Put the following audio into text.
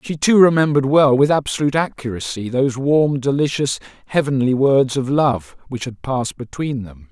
She too remembered well, with absolute accuracy, those warm, delicious, heavenly words of love which had passed between them.